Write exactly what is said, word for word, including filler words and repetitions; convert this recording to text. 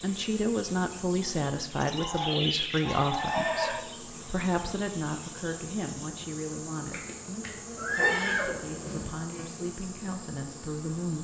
Uncheedah was not fully satisfied with the boy's free offerings. Perhaps it had not occurred to him what she really wanted. But now she gazes upon your sleeping countenance through the moon.